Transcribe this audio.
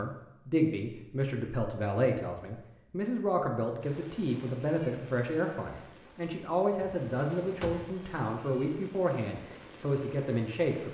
Digby, Mr. de Pelt's valet, tells me, Mrs. Rockerbilt gives a tea for the benefit of the Fresh Air Fund, and she always has a dozen of the children from town for a week beforehand, so as to get them in shape for